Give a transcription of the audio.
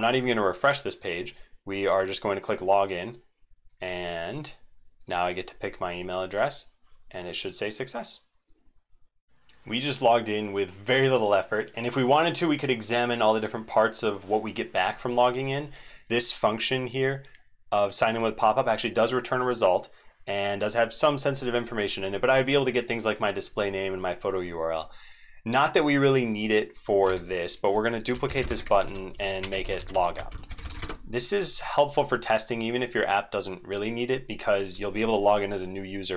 not even going to refresh this page. We are just going to click login, and now I get to pick my email address and it should say success. We just logged in with very little effort, and if we wanted to, we could examine all the different parts of what we get back from logging in. This function here of sign in with pop-up actually does return a result and does have some sensitive information in it, but I'd be able to get things like my display name and my photo URL. Not that we really need it for this, but we're going to duplicate this button and make it log out. This is helpful for testing even if your app doesn't really need it, because you'll be able to log in as a new user